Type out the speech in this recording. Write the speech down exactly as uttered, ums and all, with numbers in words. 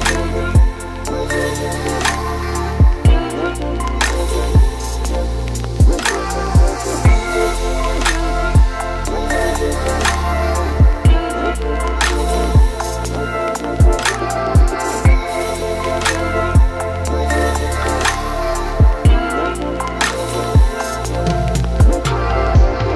(no speech)